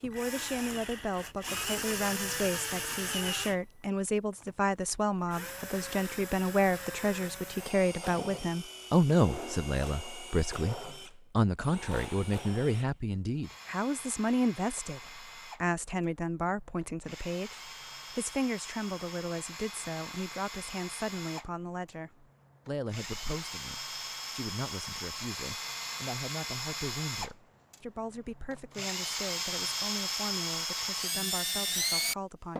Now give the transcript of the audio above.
He wore the chamois leather belt buckled tightly around his waist next to his inner shirt, and was able to defy the swell mob had those gentry been aware of the treasures which he carried about with him. "Oh no," said Layla, briskly. "On the contrary, it would make me very happy indeed." "How is this money invested?" asked Henry Dunbar, pointing to the page. His fingers trembled a little as he did so, and he dropped his hand suddenly upon the ledger. Layla had proposed to me. She would not listen to refusal, and I had not the heart to wound her. Mr. Balderby perfectly understood that it was only a formula which Mr. Dunbar felt himself called upon